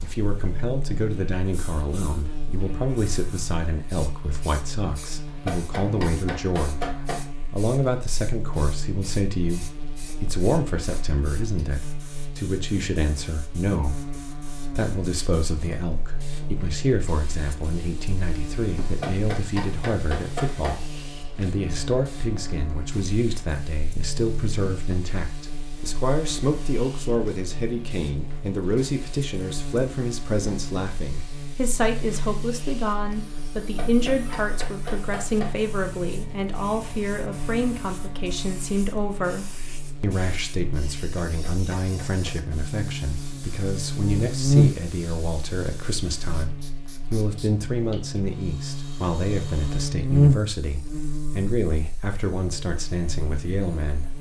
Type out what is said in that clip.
If you are compelled to go to the dining car alone, you will probably sit beside an elk with white socks, who will call the waiter Jor. Along about the second course, he will say to you, "It's warm for September, isn't it?" To which you should answer, "No." That will dispose of the elk. It was here, for example, in 1893 that Yale defeated Harvard at football, and the historic pigskin which was used that day is still preserved intact. The squire smote the oak floor with his heavy cane, and the rosy petitioners fled from his presence laughing. His sight is hopelessly gone, but the injured parts were progressing favorably, and all fear of brain complications seemed over. Rash statements regarding undying friendship and affection, because when you next see Eddie or Walter at Christmas time, you will have been 3 months in the East, while they have been at the State University. And really, after one starts dancing with Yale men,